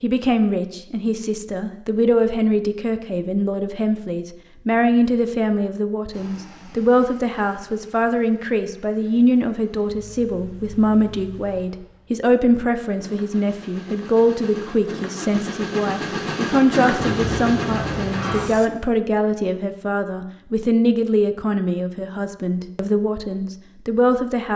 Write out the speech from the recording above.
He became rich, and his sister, the widow of Henry de Kirkhaven, Lord of Hemfleet, marrying into the family of the Wottons, the wealth of the house was farther increased by the union of her daughter Sybil with Marmaduke Wade. His open preference for his nephew had galled to the quick his sensitive wife, who contrasted with some heartburns the gallant prodigality of her father with the niggardly economy of her husband. Of the Wottons, the wealth of the house